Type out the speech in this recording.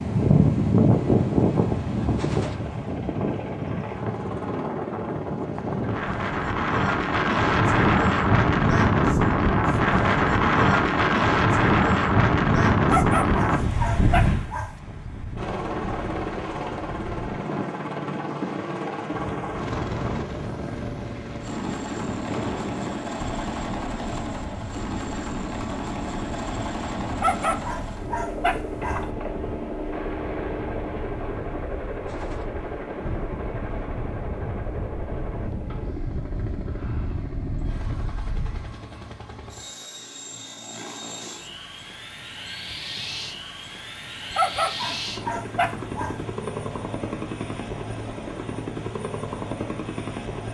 (no speech)